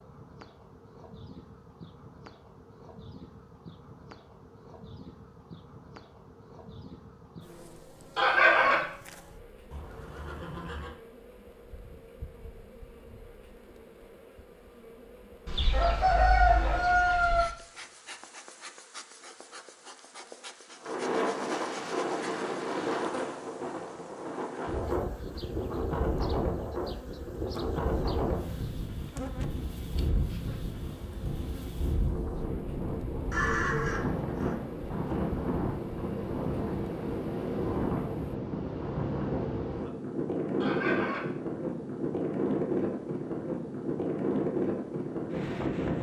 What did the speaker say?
(no speech)